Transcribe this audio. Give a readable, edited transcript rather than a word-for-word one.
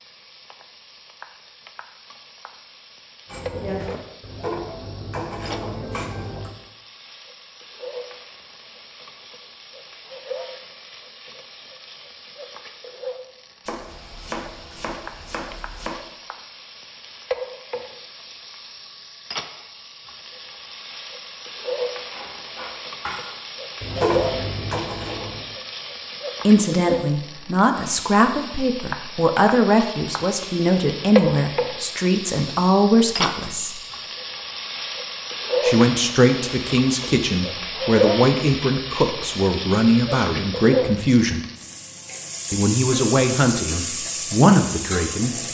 Yeah. Incidentally, not a scrap of paper or other refuse was to be noted anywhere. Streets and all were spotless. She went straight to the king's kitchen, where the white-aproned cooks were running about in great confusion. When he was away hunting, one of the Draken